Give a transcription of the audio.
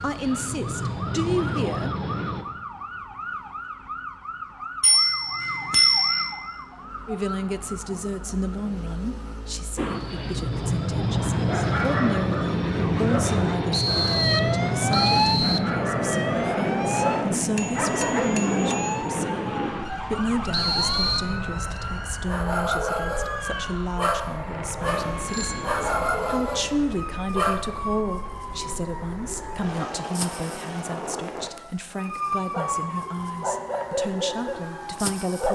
I insist. Do you hear? Every villain gets his desserts in the long run, she said with bitter sententiousness. Ordinarily, all survivors are divided to the subject matters of civil offence, and so this was quite an unusual proceeding. But no doubt it was thought dangerous to take stern measures against such a large number of Spartan citizens. How truly kind of you to call, she said at once, coming up to him with both hands outstretched and frank gladness in her eyes. A tone sharply, defying Gallipoli.